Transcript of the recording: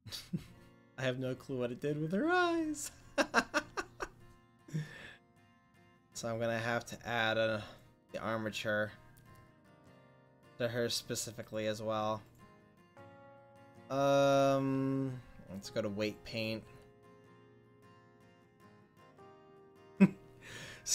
I have no clue what it did with her eyes. So I'm gonna have to add the armature to her specifically as well. Let's go to weight paint.